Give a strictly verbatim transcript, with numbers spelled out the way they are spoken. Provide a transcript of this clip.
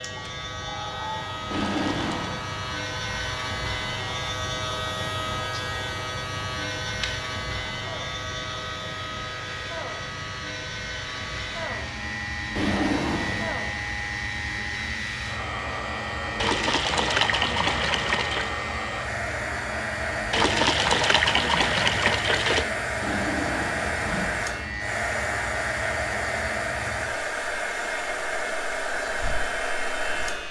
(no speech)